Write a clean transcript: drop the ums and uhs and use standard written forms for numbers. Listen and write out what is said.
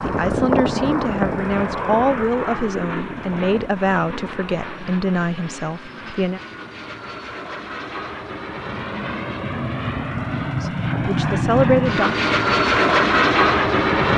The Icelander seemed to have renounced all will of his own and made a vow to forget and deny himself. Which the celebrated Dr.